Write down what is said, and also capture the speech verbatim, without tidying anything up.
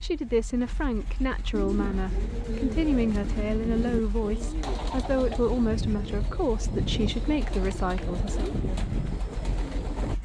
She did this in a frank, natural manner, continuing her tale in a low voice, as though it were almost a matter of course that she should make the recital herself.